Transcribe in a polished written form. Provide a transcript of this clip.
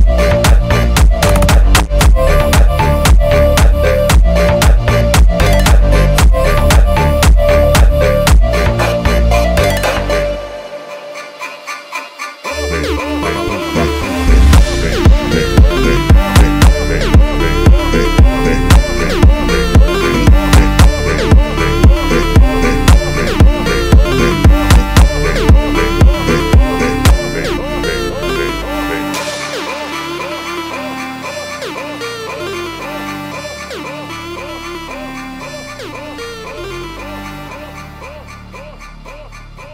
(no speech)